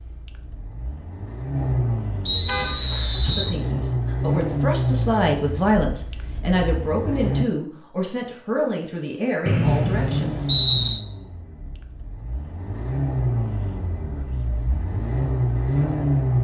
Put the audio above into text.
The Pinkies, but were thrust aside with violence, and either broken in two or sent hurling through the air in all directions.